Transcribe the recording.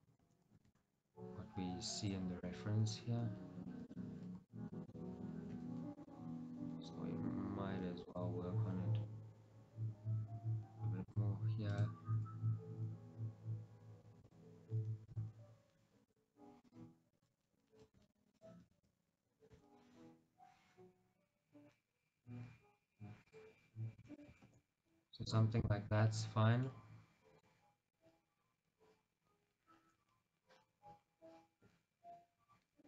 what we see in the reference here. So we might as well work on it a bit more here. So something like that's fine.